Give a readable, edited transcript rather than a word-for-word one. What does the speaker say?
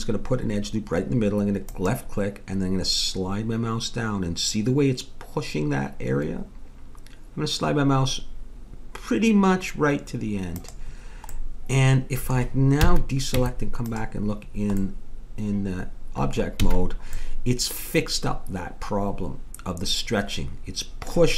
just going to put an edge loop right in the middle. I'm going to left click and then I'm going to slide my mouse down, and see the way it's pushing that area? I'm going to slide my mouse pretty much right to the end. And if I now deselect and come back and look in object mode, it's fixed up that problem of the stretching. It's pushed